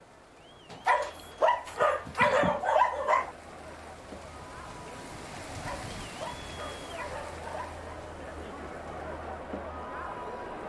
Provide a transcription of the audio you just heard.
(no speech)